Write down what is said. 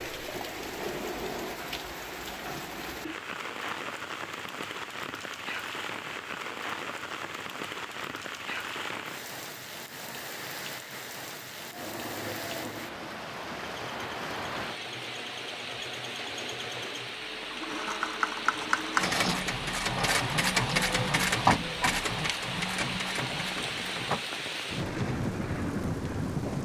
(no speech)